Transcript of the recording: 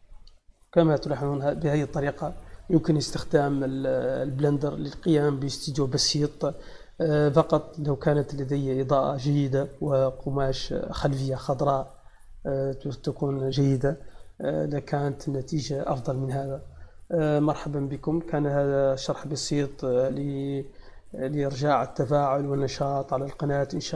كما تلاحظون بهذه الطريقة يمكن استخدام البلندر للقيام باستديو بسيط فقط لو كانت لدي إضاءة جيدة وقماش خلفية خضراء تكون جيدة لكانت النتيجة أفضل من هذا. مرحبا بكم. كان هذا شرح بسيط لإرجاع التفاعل والنشاط على القناة إن شاء الله.